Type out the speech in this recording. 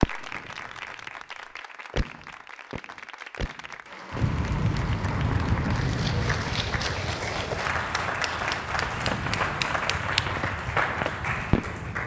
(no speech)